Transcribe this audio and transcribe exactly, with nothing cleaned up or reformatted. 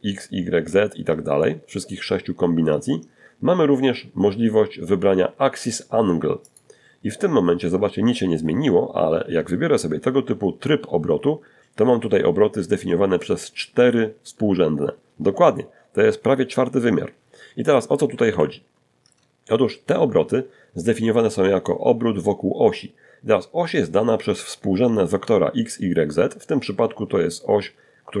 X, Y, Z i tak dalej, wszystkich sześciu kombinacji, mamy również możliwość wybrania Axis Angle. I w tym momencie, zobaczcie, nic się nie zmieniło, ale jak wybiorę sobie tego typu tryb obrotu, to mam tutaj obroty zdefiniowane przez cztery współrzędne. Dokładnie, to jest prawie czwarty wymiar. I teraz o co tutaj chodzi? Otóż te obroty zdefiniowane są jako obrót wokół osi. I teraz oś jest dana przez współrzędne wektora X, Y, Z. W tym przypadku to jest oś,